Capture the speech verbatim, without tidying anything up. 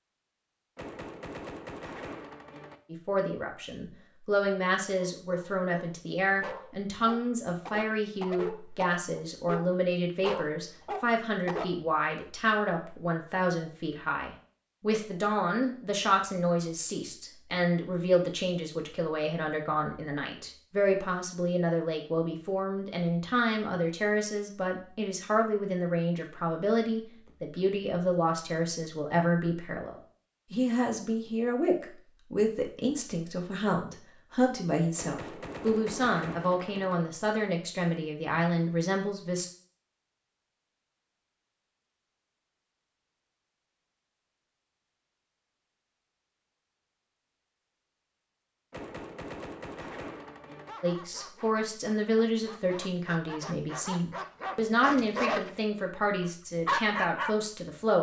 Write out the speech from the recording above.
Before the eruption, glowing masses were thrown up into the air, and tongues of fiery hue gases or illuminated vapors, five hundred feet wide, towered up one thousand feet high. With the dawn, the shocks and noises ceased, and revealed the changes which Kilauea had undergone in the night. Very possibly another lake will be formed, and in time other terraces, but it is hardly within the range of probability that the beauty of the Lost Terraces will ever be paralleled. He has been here a week, with the instinct of a hound, hunting by himself. Bulusan, a volcano on the southern extremity of the island, resembles Vis. Lakes, forests, and the villages of thirteen counties may be seen. It was not an infrequent thing for parties to camp out close to the flow